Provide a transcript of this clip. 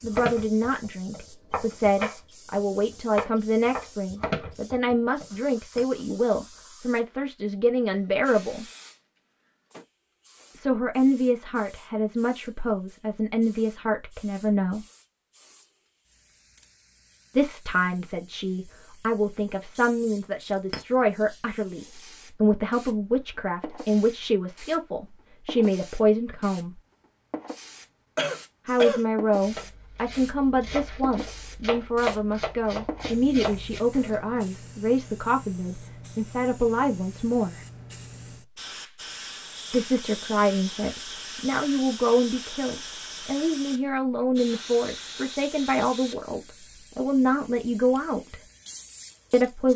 The brother did not drink, but said, "I will wait till I come to the next spring, but then I must drink, say what you will, for my thirst is getting unbearable." So her envious heart had as much repose as an envious heart can ever know. "This time," said she, "I will think of some means that shall destroy her utterly"; and with the help of witchcraft, in which she was skilful, she made a poisoned comb. "How is my roe? I can come but this once, then forever must go." Immediately she opened her eyes, raised the coffin lid, and sat up alive once more. His sister cried and said, "Now you will go and be killed, and leave me here alone in the forest, forsaken by all the world. I will not let you go out." Instead of poisoning